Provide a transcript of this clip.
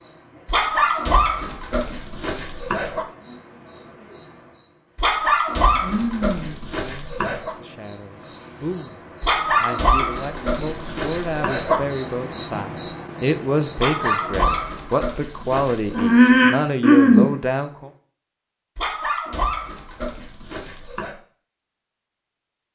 There's the shadows. Ooh, I see the white smoke poured out of Barry Boat's side. It was baker's bread. What the quality is. None of your low-down corn.